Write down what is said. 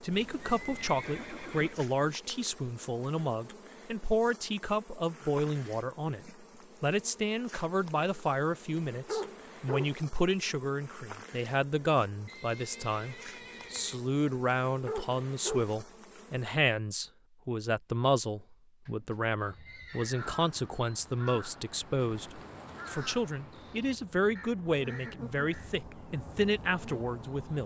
To make a cup of chocolate, grate a large teaspoonful in a mug and pour a teacup of boiling water on it. Let it stand covered by the fire a few minutes, when you can put in sugar and cream. They had the gun by this time, slewed round upon the swivel, and Hans, who was at the muzzle with the rammer, was in consequence the most exposed. For children, it is a very good way to make it very thick and thin it afterwards with milk.